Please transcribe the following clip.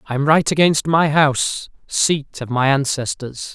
I am right against my house, seat of my ancestors.